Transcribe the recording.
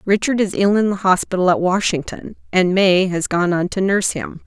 Richard is ill in the hospital at Washington, and May has gone on to nurse him.